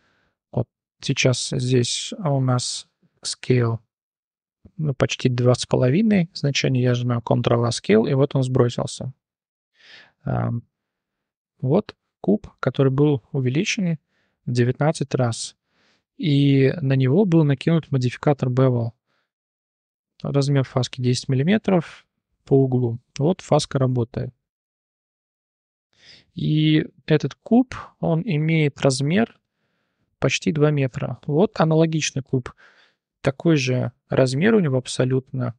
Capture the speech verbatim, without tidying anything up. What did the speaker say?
Вот сейчас здесь у нас scale ну, почти два с половиной значения. Я жму контрол а scale, и вот он сбросился. Вот куб, который был увеличен в девятнадцать раз. И на него был накинут модификатор bevel. Размер фаски десять миллиметров по углу. Вот фаска работает. И этот куб, он имеет размер почти два метра. Вот аналогичный куб. Такой же размер у него абсолютно.